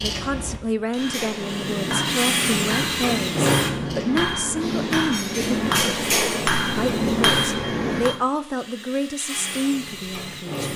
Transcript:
They constantly ran together in the woods, collecting ripe berries, but not a single enemy did they meet with. Despite the hurt, they all felt the greatest esteem for the young creature.